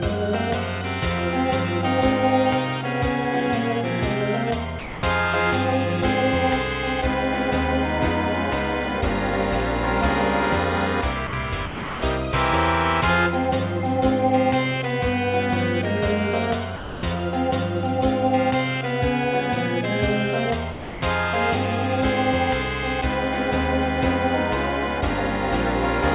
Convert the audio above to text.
(no speech)